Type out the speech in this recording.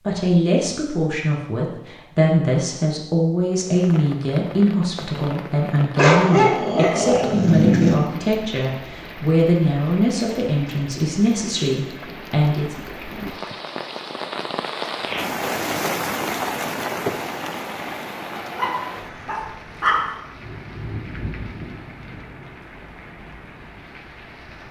but a less proportion of width than this is always a media, inhospitable, and ungainly, except in military architecture, where the narrowness of the entrance is necessary, and its